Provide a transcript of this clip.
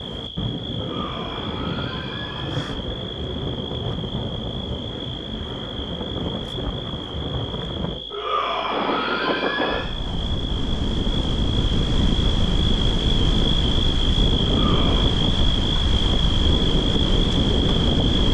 (no speech)